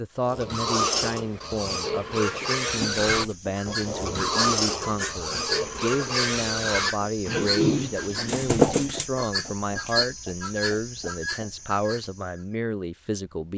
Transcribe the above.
The thought of Nettie's shining form, of her shrinking bold abandon to her easy conqueror, gave me now a body of rage that was nearly too strong for my heart and nerves and the tense powers of my merely physical being.